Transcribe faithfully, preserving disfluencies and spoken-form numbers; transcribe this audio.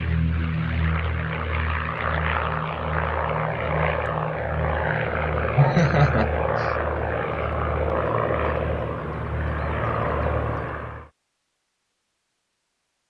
(no speech)